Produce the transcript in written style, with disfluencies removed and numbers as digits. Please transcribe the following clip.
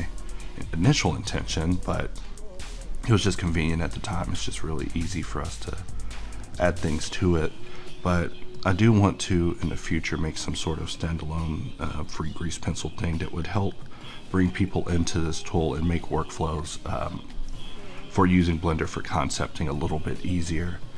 initial intention, but it was just convenient at the time. It's just really easy for us to add things to it. But I do want to, in the future, make some sort of standalone free grease pencil thing that would help bring people into this tool and make workflows for using Blender for concepting a little bit easier.